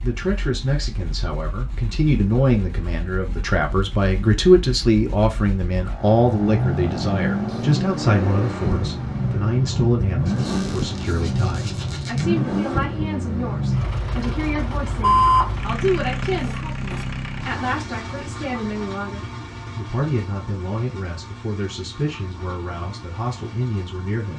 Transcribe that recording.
The treacherous Mexicans, however, continued annoying the commander of the trappers by gratuitously offering the men all the liquor they desired. Just outside one of the forts, the 9 stolen animals were securely tied. I seem to feel my hands in yours, and to hear your voice saying, "I'll do what I can to help you." At last I couldn't stand it any longer. The party had not been long at rest before their suspicions were aroused that hostile Indians were near them.